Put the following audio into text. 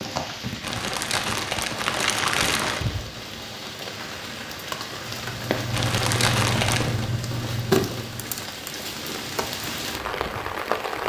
(no speech)